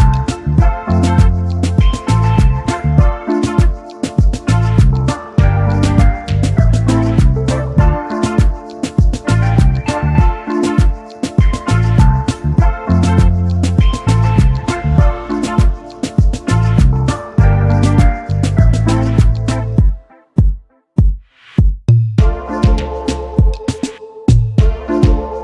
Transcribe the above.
(no speech)